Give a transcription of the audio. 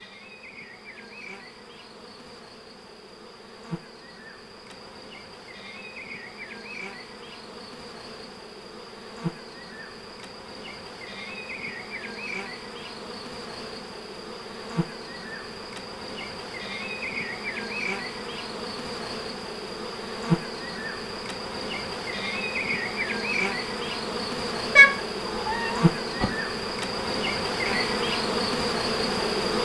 (no speech)